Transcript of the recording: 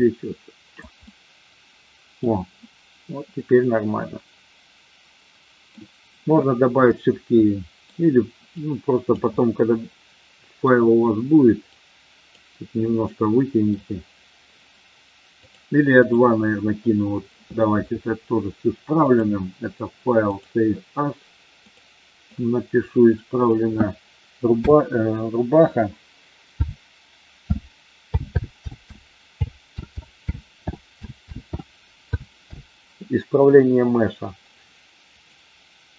Здесь вот. Вот теперь нормально. Можно добавить шипки. Или просто потом, когда файл у вас будет, немножко вытяните. Или я 2, наверное, кину. Вот давайте это тоже с исправленным. Это файл save as. Напишу исправлена рубаха. Исправление меша.